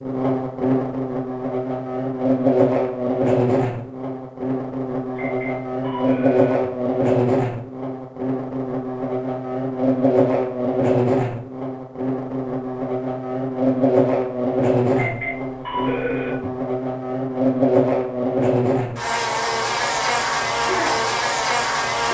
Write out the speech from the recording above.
(no speech)